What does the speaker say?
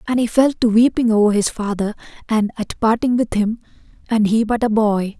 And he fell to weeping over his father, and at parting with him, and he but a boy,